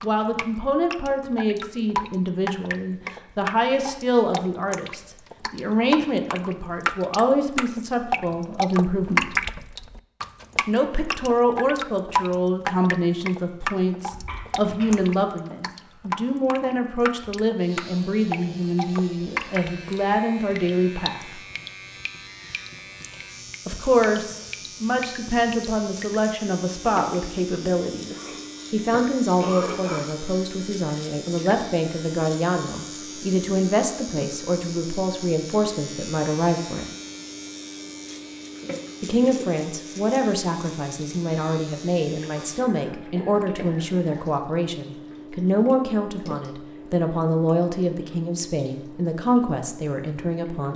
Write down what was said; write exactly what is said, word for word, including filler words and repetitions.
While the component parts may exceed individually the highest skill of the artist, the arrangement of the parts will always be susceptible of improvement. No pictorial or sculptural combinations of points of human loveliness do more than approach the living and breathing human beauty as it gladdens our daily path. Of course, much depends upon the selection of a spot with capabilities. He found Gonzalo of Cordova posed with his army on the left bank of the Garigliano, either to invest the place or to repulse reinforcements that might arrive for it. The King of France, whatever sacrifices he might already have made and might still make in order to ensure their cooperation, could no more count upon it than upon the loyalty of the King of Spain in the conquest they were entering upon